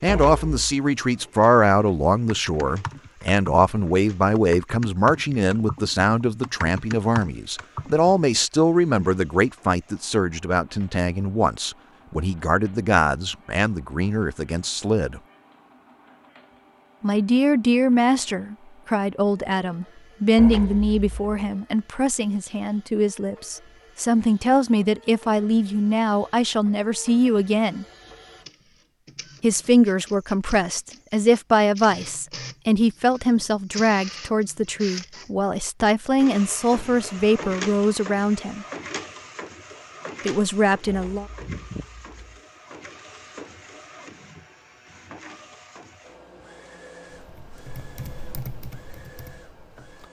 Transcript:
And often the sea retreats far out along the shore, and often wave by wave comes marching in with the sound of the tramping of armies, that all may still remember the great fight that surged about Tintaggon once, when he guarded the gods and the green earth against Slid. "My dear, dear master," cried old Adam, bending the knee before him and pressing his hand to his lips. "Something tells me that if I leave you now, I shall never see you again." His fingers were compressed, as if by a vice, and he felt himself dragged towards the tree, while a stifling and sulphurous vapor rose around him. It was wrapped in a long...